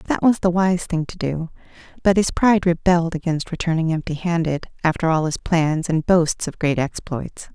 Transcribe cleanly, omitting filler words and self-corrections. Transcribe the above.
That was the wise thing to do, but his pride rebelled against returning empty-handed after all his plans and boasts of great exploits.